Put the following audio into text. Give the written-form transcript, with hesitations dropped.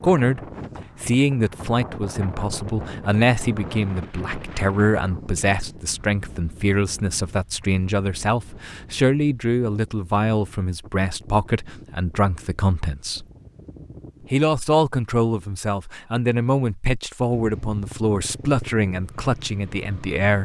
Cornered, seeing that flight was impossible unless he became the Black Terror and possessed the strength and fearlessness of that strange other self, Shirley drew a little vial from his breast pocket and drank the contents. He lost all control of himself and in a moment pitched forward upon the floor, spluttering and clutching at the empty air.